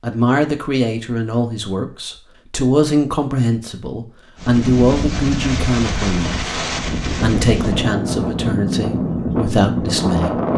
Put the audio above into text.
admire the Creator and all His works, to us incomprehensible, and do all the good you can upon earth, and take the chance of eternity without dismay.